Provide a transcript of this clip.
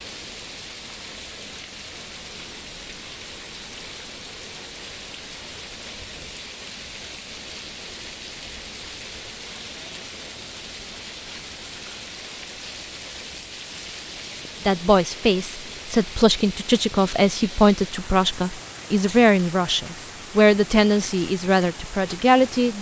That boy's face, said Plushkin to Chichikov as he pointed to Proshka, is rare in Russia, where the tendency is rather to prodigality